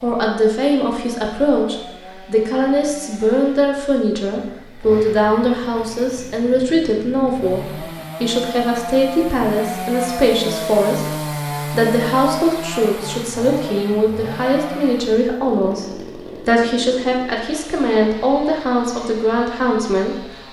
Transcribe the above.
For at the fame of his approach, the colonists burned their furniture, pulled down their houses, and retreated northward. He should have a stately palace and a spacious forest, that the household troops should salute him with the highest military honors, that he should have at his command all the hounds of the grand huntsman,